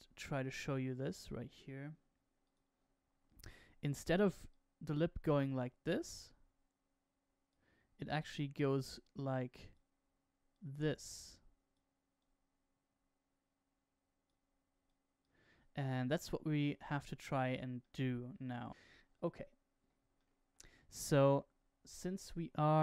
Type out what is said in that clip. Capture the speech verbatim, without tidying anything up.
try to show you this right here. Instead of the lip going like this, it actually goes like this. And that's what we have to try and do now. Okay. So since we are